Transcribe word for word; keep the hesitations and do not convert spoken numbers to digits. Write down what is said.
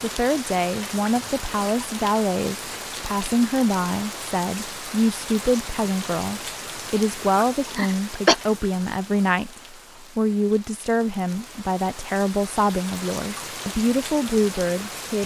The third day, one of the palace valets, passing her by, said, "You stupid peasant girl, it is well the king takes opium every night, or you would disturb him by that terrible sobbing of yours." A beautiful bluebird hid